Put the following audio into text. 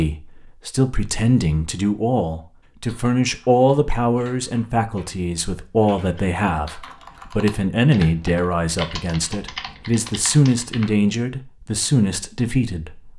still pretending to do all, to furnish all the powers and faculties with all that they have. But if an enemy dare rise up against it, it is the soonest endangered, the soonest defeated.